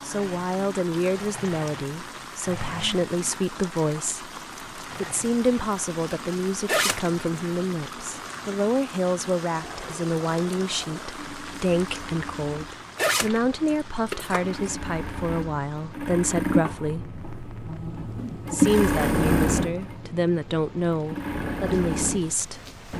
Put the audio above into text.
So wild and weird was the melody, so passionately sweet the voice. It seemed impossible that the music should come from human lips. The lower hills were wrapped as in a winding sheet, dank and cold. The mountaineer puffed hard at his pipe for a while, then said gruffly, "Seems that way, mister, to them that don't know," but then they ceased.